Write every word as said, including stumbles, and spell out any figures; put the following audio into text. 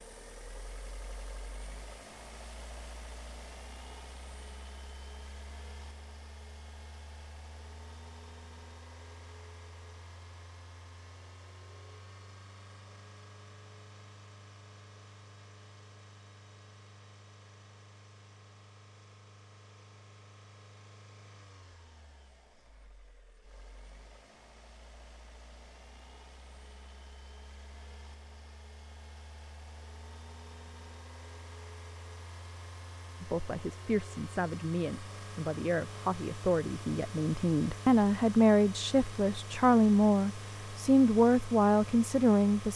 Both by his fierce and savage mien, and by the air of haughty authority he yet maintained. Anna had married shiftless Charlie Moore, seemed worthwhile considering the